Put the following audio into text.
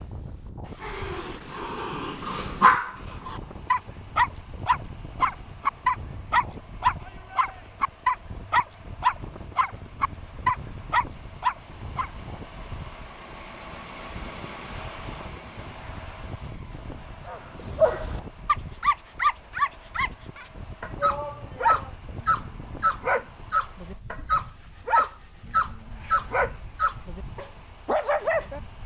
Look at